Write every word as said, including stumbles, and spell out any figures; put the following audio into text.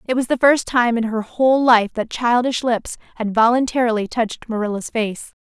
It was the first time in her whole life that childish lips had voluntarily touched Marilla's face.